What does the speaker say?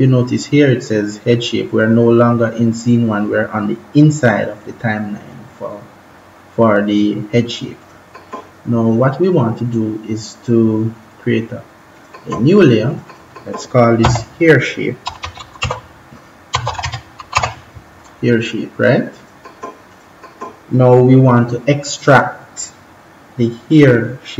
you notice here it says head shape. We're no longer in scene 1, we're on the inside of the timeline for the head shape. Now what we want to do is to create a new layer. Let's call this hair shape. Hair shape, right? Now we want to extract the hair shape